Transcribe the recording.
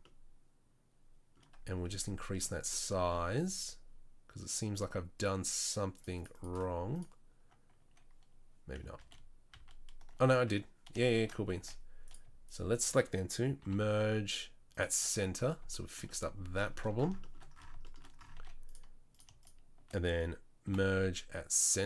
And we'll just increase that size because it seems like I've done something wrong. Maybe not. Oh no, I did. Yeah, cool beans. So let's select them two, merge at center. So we've fixed up that problem. And then merge at center.